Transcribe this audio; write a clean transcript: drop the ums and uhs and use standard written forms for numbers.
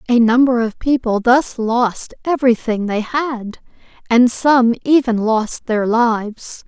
A number of people thus lost everything they had, and some even lost their lives.